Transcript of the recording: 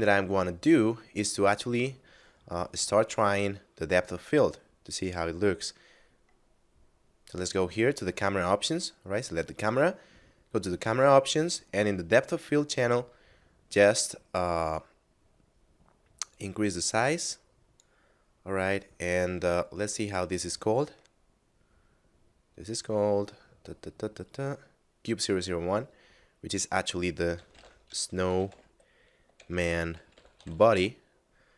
that I'm going to do is to actually start trying the depth of field to see how it looks. So let's go here to the camera options. All right, select the camera, go to the camera options, and in the depth of field channel, just increase the size. All right, and let's see how this is called. This is called Cube 001, which is actually the snowman body.